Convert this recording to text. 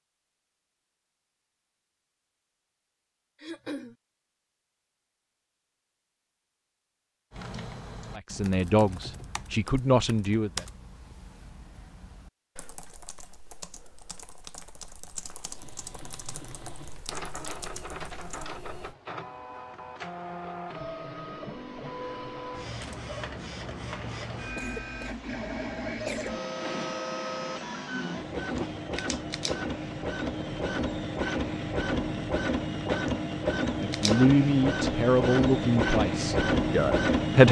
And their dogs. She could not endure that. Gloomy, terrible looking place. Yeah.